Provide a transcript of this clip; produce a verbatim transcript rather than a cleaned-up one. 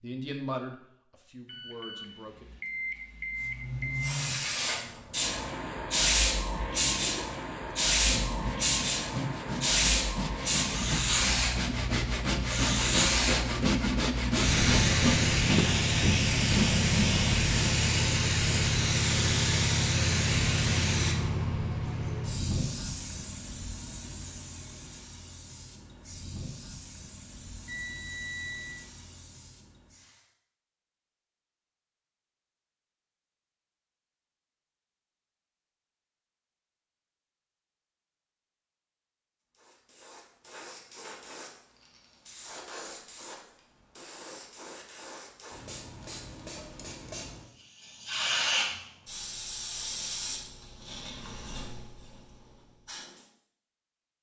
The Indian muttered a few words and broke it.